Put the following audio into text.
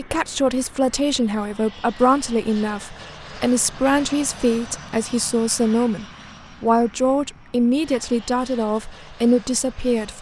He cut short his flirtation, however, abruptly enough, and sprang to his feet as he saw Sir Norman, while George immediately darted off and disappeared